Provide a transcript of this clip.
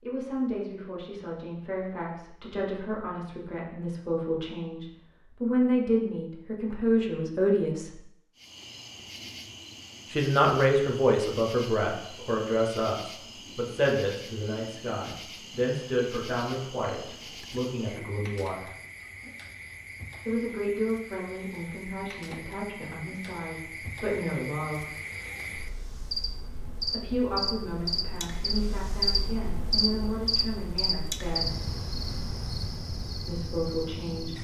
It was some days before she saw Jane Fairfax, to judge of her honest regret in this woeful change, but when they did meet, her composure was odious. She did not raise her voice above her breath or address us, but said this to the night sky, then stood profoundly quiet, looking at the gloomy water. There was a great deal of friendly and compassionate attachment on his side, but no love. A few awkward moments passed, and he sat down again, and in a more determined manner said, "This woeful change